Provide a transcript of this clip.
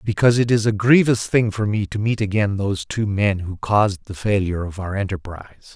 because it is a grievous thing for me to meet again those two men who caused the failure of our enterprise.